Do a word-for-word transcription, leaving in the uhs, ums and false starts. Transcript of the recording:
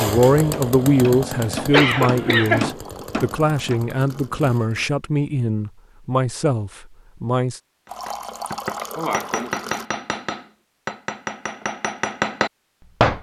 The roaring of the wheels has filled my ears. The clashing and the clamor shut me in. Myself, my... Oh,